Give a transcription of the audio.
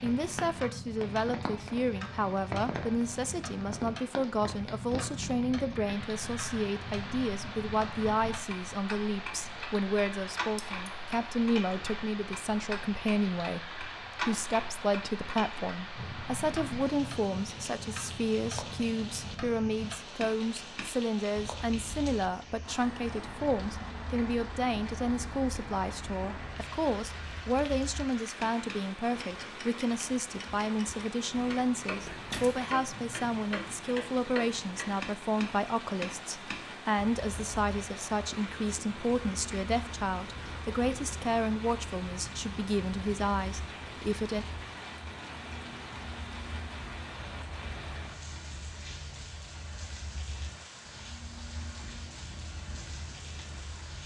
In this effort to develop the hearing, however, the necessity must not be forgotten of also training the brain to associate ideas with what the eye sees on the lips when words are spoken. Captain Nemo took me to the central companionway, whose steps led to the platform. A set of wooden forms such as spheres, cubes, pyramids, cones, cylinders, and similar but truncated forms can be obtained at any school supply store. Of course, where the instrument is found to be imperfect, we can assist it by means of additional lenses, or perhaps by some of the skillful operations now performed by oculists. And, as the sight is of such increased importance to a deaf child, the greatest care and watchfulness should be given to his eyes. If it